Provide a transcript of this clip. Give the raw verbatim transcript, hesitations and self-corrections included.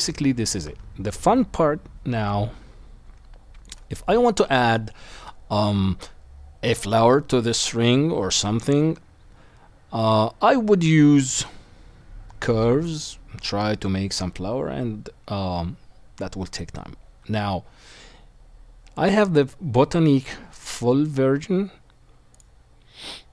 basically this is it. The fun part now, if I want to add um, a flower to the string or something, uh, I would use curves, try to make some flower, and um, that will take time. Now I have the Botaniq full version.